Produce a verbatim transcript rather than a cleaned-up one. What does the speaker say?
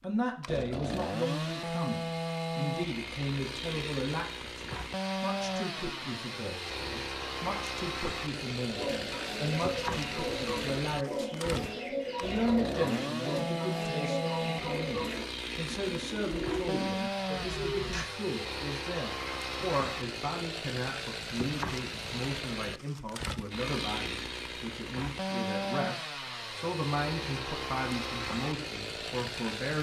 And that day was not long in coming. Indeed, it came with terrible alacrity, much too quickly for Gertrude, much too quickly for Mildred, and much too quickly for Alaric's learning. The learned gentleman wanted a good taste for coming, and so the servant told him that Mister Gittensfield was there. Or, his body cannot but communicate information by impulse to another body, which it meets is at rest, so the mind can put bodies into motion, or forbear